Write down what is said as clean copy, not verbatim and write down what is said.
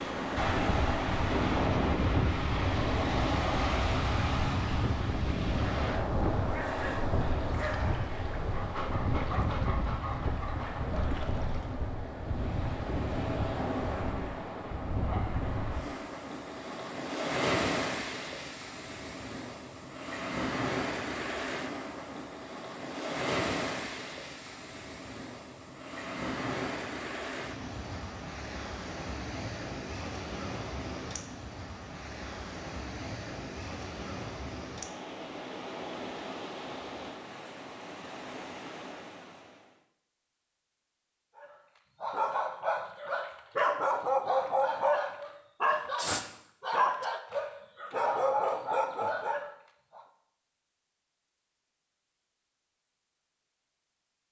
(no speech)